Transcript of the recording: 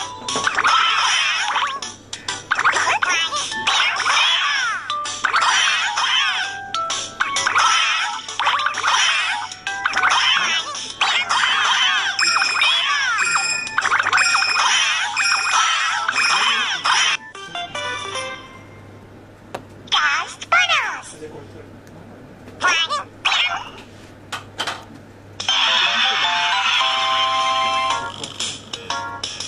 (no speech)